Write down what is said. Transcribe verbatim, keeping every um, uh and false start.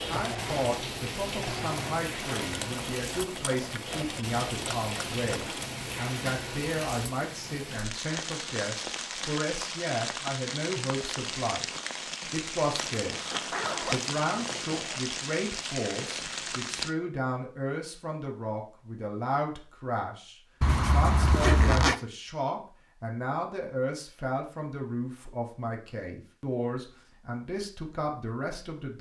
I thought the top of some high tree would be a good place to keep me out of harm's way, and that there I might sit and think of death, for as yet I had no hopes of life. It was dead. The ground shook with great force, which threw down earth from the rock with a loud crash. Once more there was a shock, and now the earth fell from the roof of my cave doors, and this took up the rest of the